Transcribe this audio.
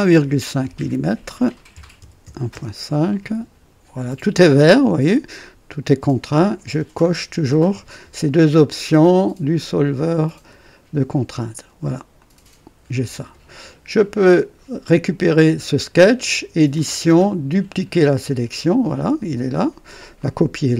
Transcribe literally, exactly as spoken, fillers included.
un virgule cinq millimètres, un virgule cinq, voilà, tout est vert, vous voyez, tout est contraint, je coche toujours ces deux options du solveur de contrainte, voilà, j'ai ça. Je peux récupérer ce sketch, édition, dupliquer la sélection, voilà, il est là, la copie est là.